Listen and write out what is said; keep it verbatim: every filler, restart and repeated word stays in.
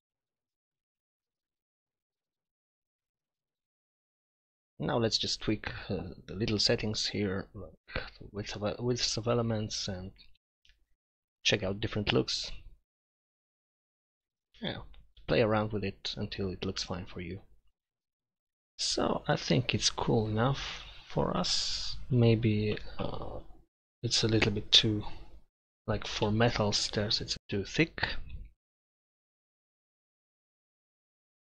Now let's just tweak uh, the little settings here, like the width of, widths of elements, and check out different looks. Yeah, play around with it until it looks fine for you. So I think it's cool enough for us. Maybe uh, it's a little bit too, like for metal stairs, it's too thick.